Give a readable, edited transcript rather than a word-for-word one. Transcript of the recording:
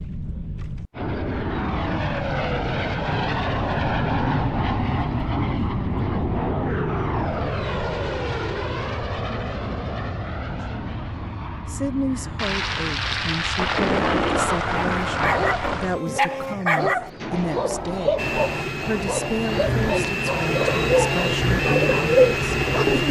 Sydney's heart ached when she thought of the separation that was to come the next day. Her despair forced its way to expression in her eyes.